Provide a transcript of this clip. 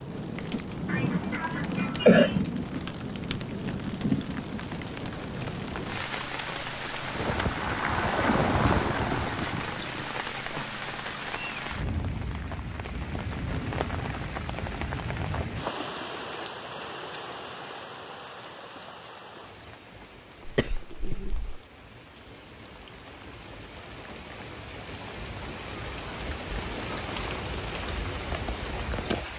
(no speech)